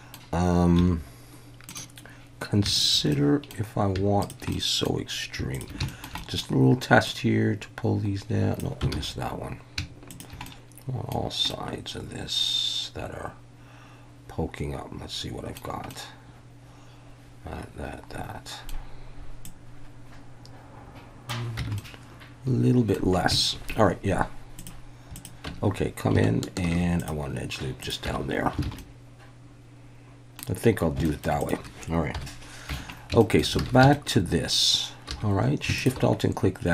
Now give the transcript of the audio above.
Consider if I want these so extreme. Just a little test here to pull these down. No, I missed that one. I want all sides of this that are poking up. Let's see what I've got. That. A little bit less. All right, yeah. Okay, come in, and I want an edge loop just down there. I think I'll do it that way. All right. Okay, so back to this. All right, Shift Alt and click that.